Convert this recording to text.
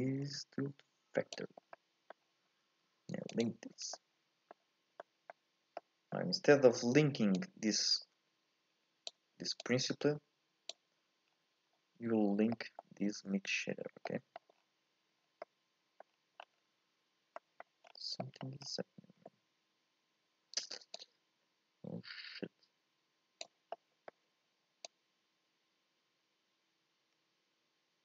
is to factor. Now link this. Now instead of linking this principle, you will link this mix shader. Okay. Something is happening. Oh shit.